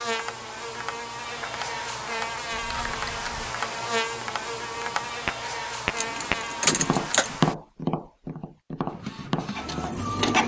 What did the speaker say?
(no speech)